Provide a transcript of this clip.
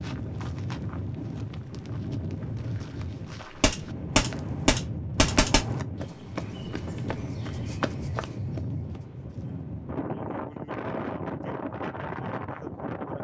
(no speech)